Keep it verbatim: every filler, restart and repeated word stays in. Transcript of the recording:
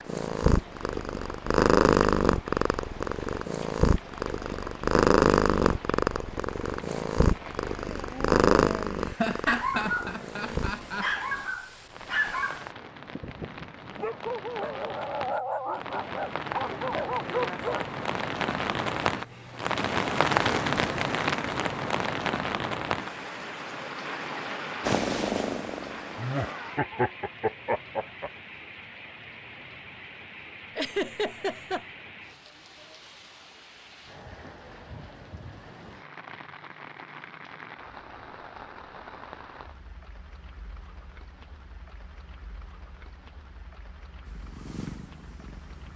(no speech)